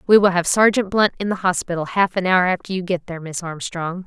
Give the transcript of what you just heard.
We will have Sergeant Blunt in the hospital half an hour after you get there, Miss Armstrong.